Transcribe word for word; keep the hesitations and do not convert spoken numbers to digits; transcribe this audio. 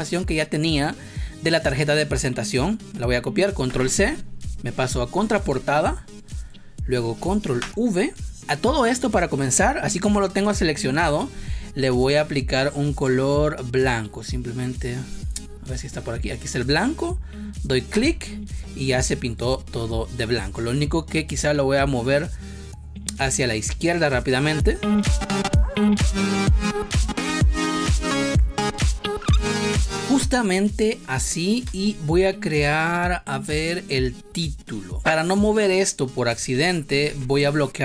que ya tenía de la tarjeta de presentación. La voy a copiar, control C, me paso a contraportada, luego control V. A todo esto, para comenzar, así como lo tengo seleccionado, le voy a aplicar un color blanco. Simplemente, a ver si está por aquí, aquí está el blanco, doy clic y ya se pintó todo de blanco. Lo único que quizá lo voy a mover hacia la izquierda rápidamente. Justamente así, y voy a crear, a ver, el título. Para no mover esto por accidente, voy a bloquear